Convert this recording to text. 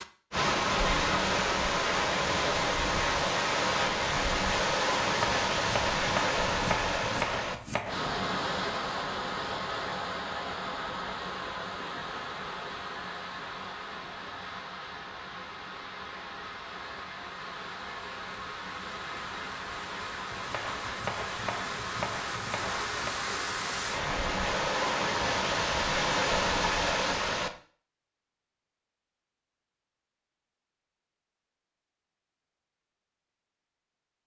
(no speech)